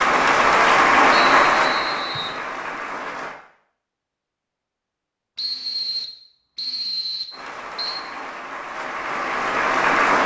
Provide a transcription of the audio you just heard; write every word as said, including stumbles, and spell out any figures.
(no speech)